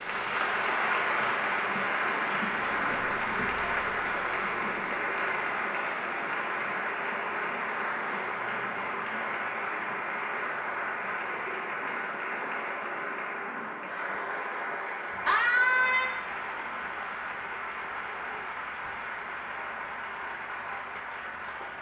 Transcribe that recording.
(no speech)